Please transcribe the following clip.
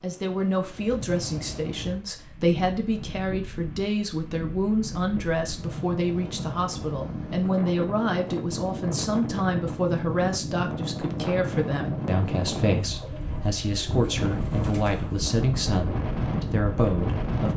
As there were no field dressing stations, they had to be carried for days with their wounds undressed before they reached the hospital, and when they arrived it was often some time before the harassed doctors could care for them. Downcast face as he escorts her in the light of the setting sun to their abode of